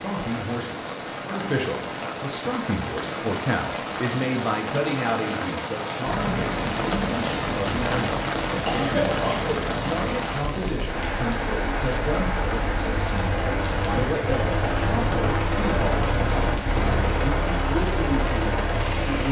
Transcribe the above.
Stalking horses. Artificial. A stalking horse, or cow, is made by cutting out a piece of strong composition consists of 1/16 hours.